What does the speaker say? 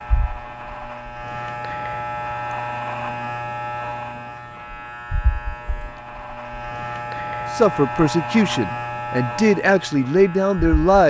Suffer persecution and did actually lay down their lives